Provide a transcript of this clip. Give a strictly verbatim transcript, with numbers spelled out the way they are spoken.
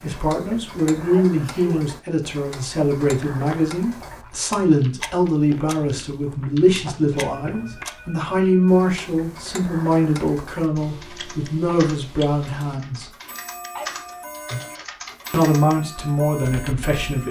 His partners were a grimly humorous editor of a celebrated magazine, a silent elderly barrister with malicious little eyes, and the highly martial, simple-minded old colonel with nervous brown hands. It not amounts to more than a confession of